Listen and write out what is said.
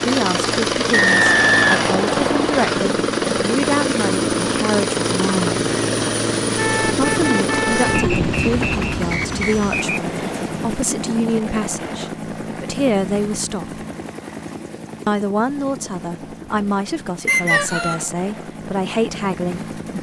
We ask for forgiveness. I quoted indirectly, threw down money and carriage was mine. Half a minute conducted him through the courtyards to the archway, opposite to Union Passage, but here they were stopped. Neither one nor t'other. I might have got it for less, I dare say, but I hate haggling.